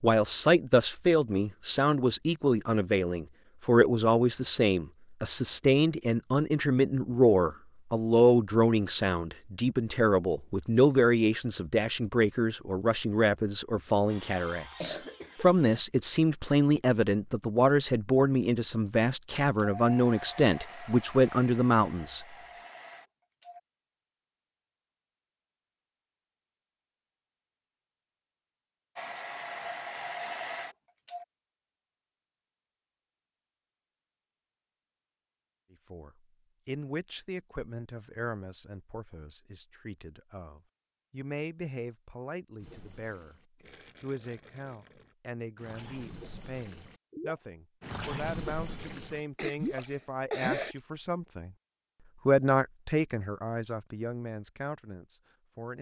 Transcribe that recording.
While sight thus failed me, sound was equally unavailing, for it was always the same, a sustained and unintermittent roar, a low, droning sound, deep and terrible, with no variations of dashing breakers or rushing rapids or falling cataracts. From this it seemed plainly evident that the waters had borne me into some vast cavern of unknown extent, which went under the mountains. In which the equipment of Aramis and Porthos is treated of. You may behave politely to the bearer, who is a count and a grandee of Spain. Nothing, for that amounts to the same thing as if I asked you for something. Who had not taken her eyes off the young man's countenance for an